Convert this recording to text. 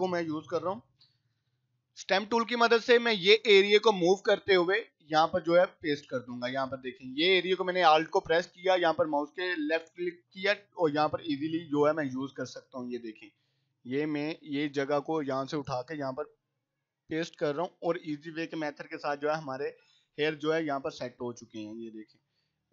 को मैं यूज कर रहा हूं। स्टेम टूल की मदद से मैं ये एरिया को मूव करते हुए यहाँ पर जो है पेस्ट कर दूंगा। यहाँ पर देखें ये एरिया को मैंने आल्ट को प्रेस किया, यहाँ पर माउस के लेफ्ट क्लिक किया और यहाँ पर इजीली जो है मैं यूज कर सकता हूँ। ये देखें ये मैं ये जगह को यहाँ से उठा के यहाँ पर पेस्ट कर रहा हूँ और इजी वे के मेथड के साथ जो है हमारे हेयर जो है यहाँ पर सेट हो चुके हैं। ये देखें